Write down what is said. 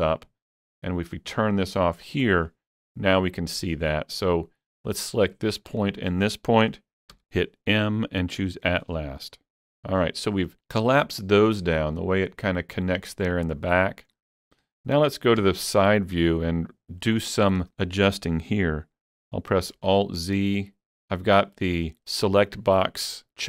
up. And if we turn this off here, now we can see that. So let's select this point and this point, hit M and choose at last. All right, so we've collapsed those down the way it kind of connects there in the back. Now let's go to the side view and do some adjusting here. I'll press Alt-Z. I've got the select box